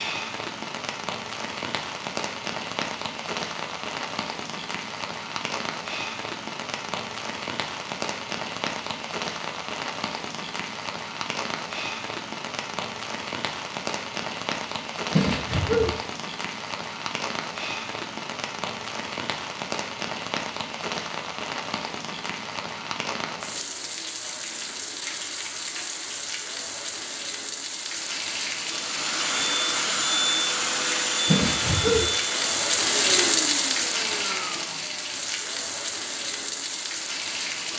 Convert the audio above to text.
(no speech)